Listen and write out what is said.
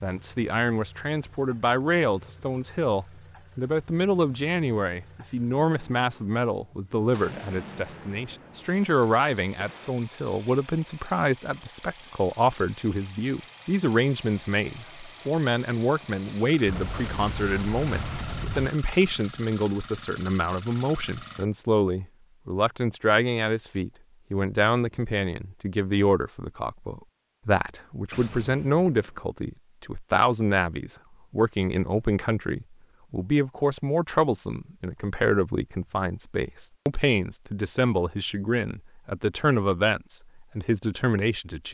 Thence the iron was transported by rail to Stones Hill, and about the middle of January this enormous mass of metal was delivered at its destination. A stranger arriving at Stones Hill would have been surprised at the spectacle offered to his view. These arrangements made, foremen and workmen waited the preconcerted moment with an impatience mingled with a certain amount of emotion. Then slowly, reluctance dragging at his feet, he went down the companion to give the order for the cockboat. That which would present no difficulty to 1,000 navvies working in open country will be of course more troublesome in a comparatively confined space. No pains to dissemble his chagrin at the turn of events and his determination to